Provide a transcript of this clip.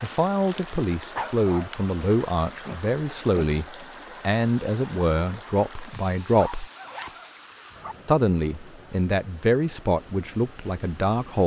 The files of police flowed from the low arch very slowly, and, as it were, drop by drop. Suddenly, in that very spot which looked like a dark hole,